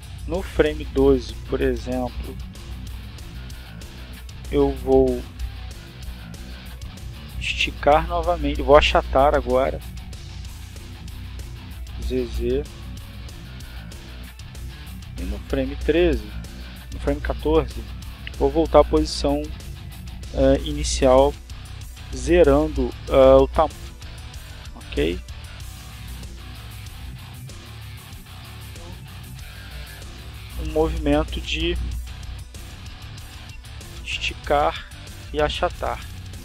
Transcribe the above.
No frame 12, por exemplo, eu vou esticar novamente, vou achatar agora, ZZ, e no frame 13, no frame 14, vou voltar à posição inicial, zerando o tamanho, ok? Um movimento de esticar e achatar.